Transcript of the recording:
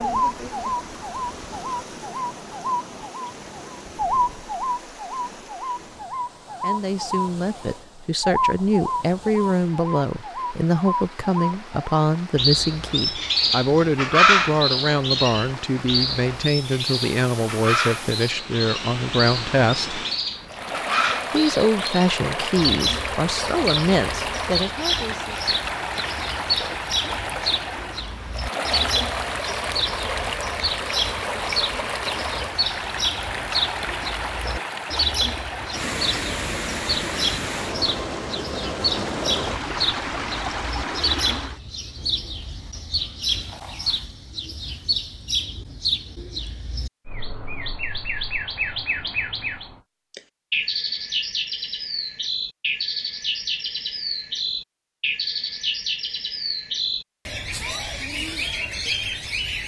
And they soon left it to search anew every room below in the hope of coming upon the missing key. I've ordered a double guard around the barn to be maintained until the animal boys have finished their on-the-ground test. These old-fashioned keys are so immense that it hardly...